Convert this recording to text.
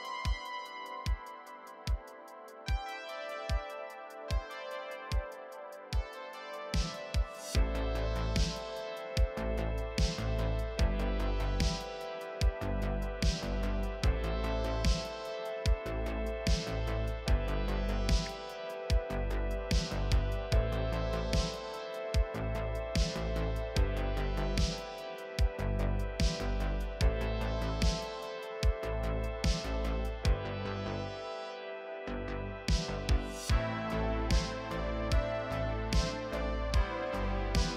(no speech)